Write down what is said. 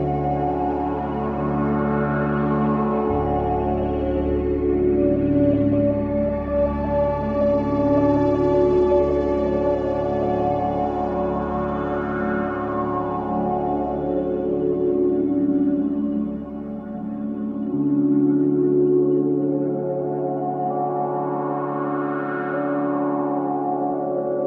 (no speech)